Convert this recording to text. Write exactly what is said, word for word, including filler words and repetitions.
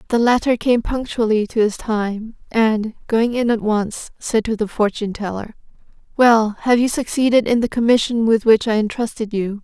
The latter came punctually to his time, and, going in at once, said to the fortune-teller, "Well, have you succeeded in the commission with which I entrusted you?"